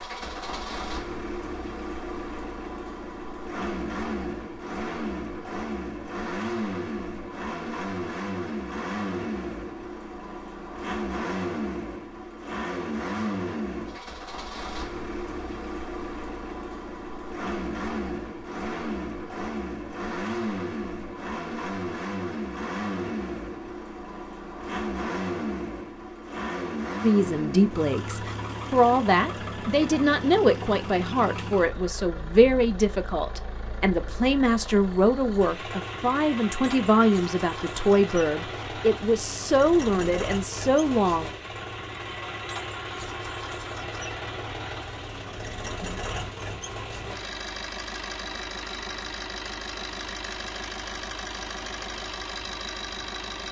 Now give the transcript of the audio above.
And deep lakes. For all that, they did not know it quite by heart, for it was so very difficult, and the Playmaster wrote a work of 5 and 20 volumes about the toy bird. It was so learned and so long.